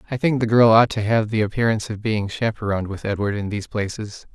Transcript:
I think the girl ought to have the appearance of being chaperoned with Edward in these places.